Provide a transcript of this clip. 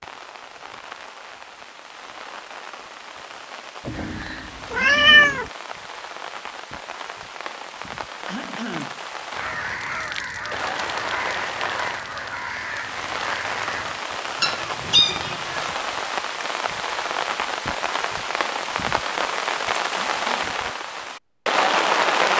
(no speech)